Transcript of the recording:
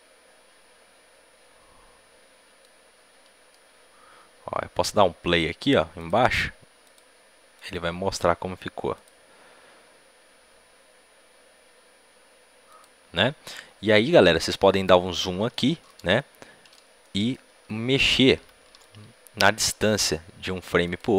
Ó, eu posso dar um play aqui, ó, embaixo. Ele vai mostrar como ficou, né? E aí, galera, vocês podem dar um zoom aqui, né? E mexer na distância de um frame para o